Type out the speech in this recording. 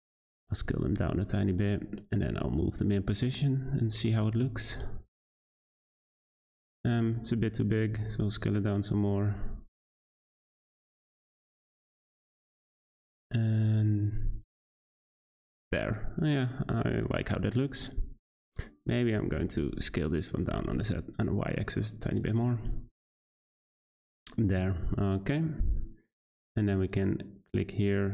I'll scale them down a tiny bit, and then I'll move them in position and see how it looks. It's a bit too big, so I'll scale it down some more. And there, yeah, I like how that looks. Maybe I'm going to scale this one down on the y-axis a tiny bit more. There, okay. And then we can click here